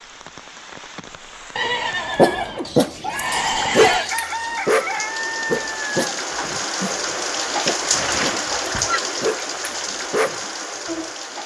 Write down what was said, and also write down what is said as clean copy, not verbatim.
(no speech)